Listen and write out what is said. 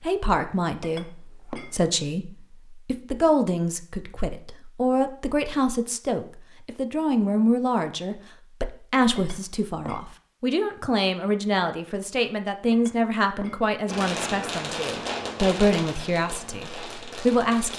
"Hay Park might do," said she, "if the Gouldings could quit it, or the great house at Stoke, if the drawing-room were larger, but Ashworth is too far off." We do not claim originality for the statement that things never happen quite as one expects them to. Though burning with curiosity, we will ask